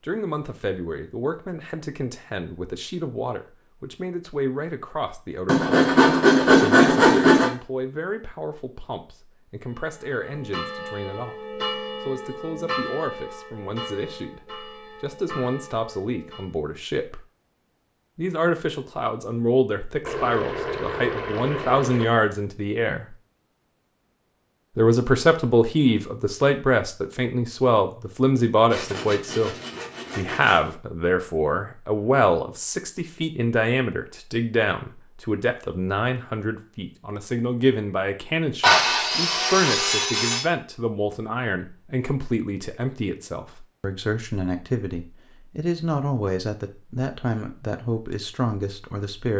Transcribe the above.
During the month of February, the workmen had to contend with a sheet of water, which made its way right across the outer pipe. It was necessary to employ very powerful pumps and compressed air engines to drain it off, so as to close up the orifice from whence it issued, just as one stops a leak on board a ship. These artificial clouds unrolled their thick spirals to a height of 1,000 yards into the air. There was a perceptible heave of the slight breast that faintly swelled the flimsy bodice of white silk. We have, therefore, a well of 60 feet in diameter to dig down, to a depth of 900 feet, on a signal given by a cannon shot, each furnace is to give vent to the molten iron, and completely to empty itself. For exertion and activity, it is not always at that time that hope is strongest or the spirit